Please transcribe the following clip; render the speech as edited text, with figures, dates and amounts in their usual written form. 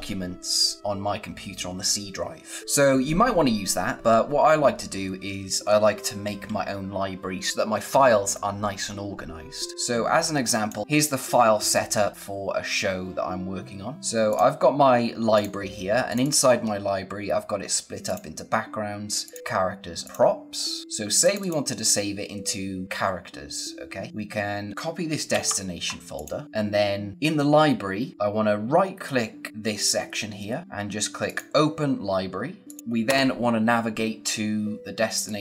documents on my computer on the C drive. So you might want to use that, but what I like to do is I like to make my own library so that my files are nice and organized. So as an example, here's the file setup for a show that I'm working on. So I've got my library here, and inside my library I've got it split up into backgrounds, characters, props. So say we wanted to save it into characters, okay? We can copy this destination folder, and then in the library I want to right click this section here and just click open library. We then want to navigate to the destination